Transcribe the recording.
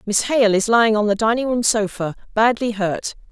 Miss Hale is lying on the dining room sofa, badly hurt.